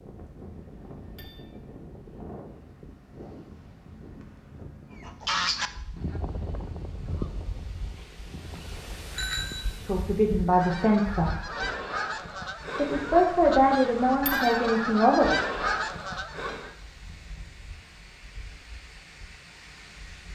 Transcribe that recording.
Forbidden by the censor. It was both so badly that no one could take anything of it.